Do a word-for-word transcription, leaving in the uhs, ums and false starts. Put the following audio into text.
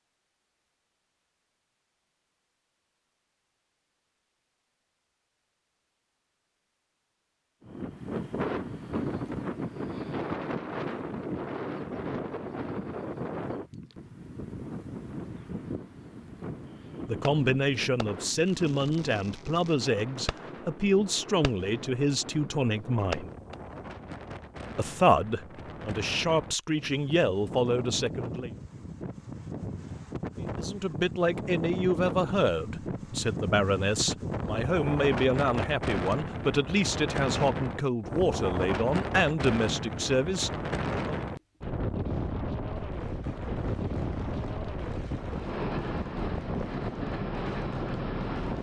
The combination of sentiment and plover's eggs appealed strongly to his Teutonic mind. A thud and a sharp screeching yell followed a second later. "It isn't a bit like any you've ever heard," said the Baroness. "My home may be an unhappy one, but at least it has hot and cold water laid on, and domestic service."